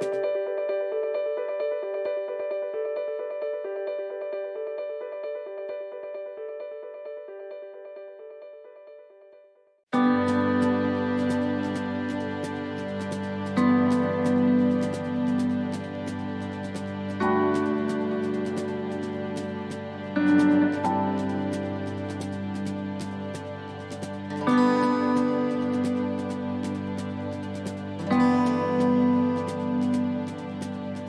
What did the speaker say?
(no speech)